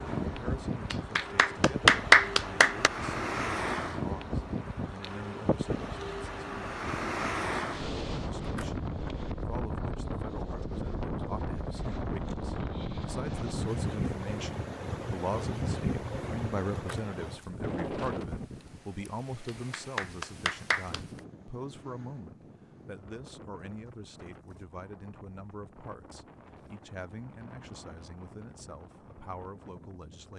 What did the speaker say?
Besides this source of information, the laws of the state, framed by representatives from every part of it, will be almost of themselves a sufficient guide. Suppose for a moment that this or any other state were divided into a number of parts, each having and exercising within itself a power of local legislation.